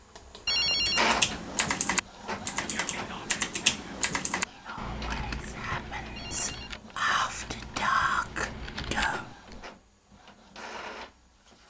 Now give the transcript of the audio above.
Always happens after dark. Go.